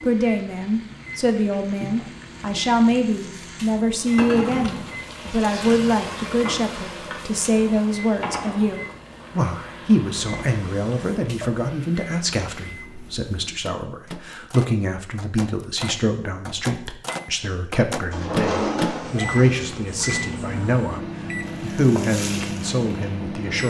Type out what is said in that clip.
"Good day, ma'am," said the old man. "I shall maybe never see you again, but I would like the Good Shepherd to say those words of you." "Why, he was so angry, Oliver, that he forgot even to ask after you," said Mr. Sowerberry, looking after the beetle as he strode down the street, which they were kept during the day, was graciously assisted by Noah, who, having consoled him with the assurance